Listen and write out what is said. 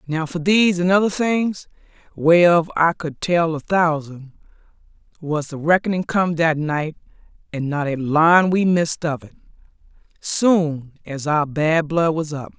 Now for these and other things, whereof I could tell 1,000, was the reckoning come that night, and not a line we missed of it. Soon as our bad blood was up,